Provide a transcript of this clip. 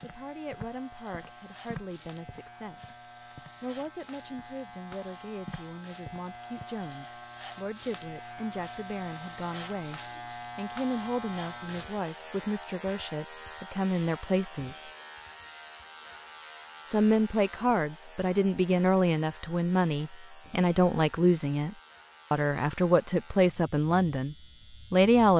The party at Rudham Park had hardly been a success, nor was it much improved in wit or gaiety when Mrs. Montacute Jones, Lord Giblet, and Jack De Baron had gone away, and Canon Holdenough and his wife, with Mr. Groschut, had come in their places. Some men play cards, but I didn't begin early enough to win money, and I don't like losing it. After what took place up in London, Lady Alice